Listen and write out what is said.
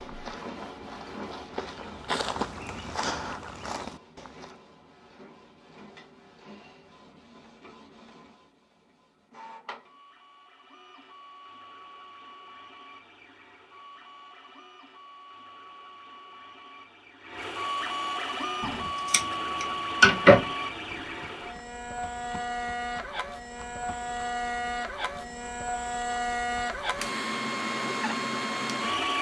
(no speech)